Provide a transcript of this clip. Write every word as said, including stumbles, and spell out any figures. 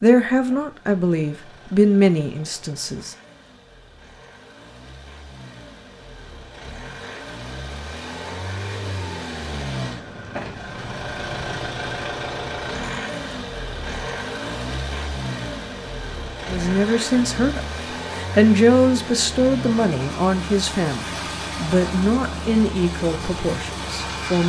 There have not, I believe, been many instances. Was never since heard of, and Jones bestowed the money on his family, but not in equal proportions. For